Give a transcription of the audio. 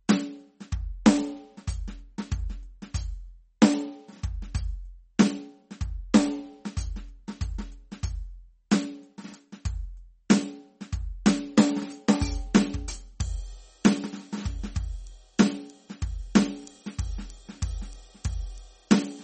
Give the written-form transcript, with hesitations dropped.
(no speech)